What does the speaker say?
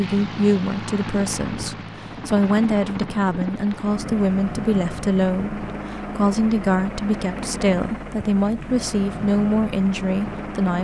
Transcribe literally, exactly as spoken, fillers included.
humor to the persons, so I went out of the cabin and caused the women to be left alone, causing the guard to be kept still, that they might receive no more injury than I